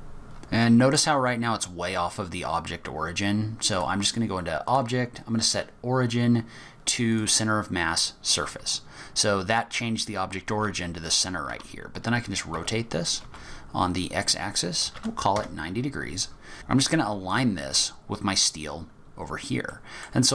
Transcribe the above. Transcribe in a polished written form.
And notice how right now it's way off of the object origin. So I'm just going to go into Object. I'm going to set Origin to Center of Mass Surface. So that changed the object origin to the center right here. But then I can just rotate this on the x-axis. We'll call it 90 degrees. I'm just going to align this with my steel over here. And so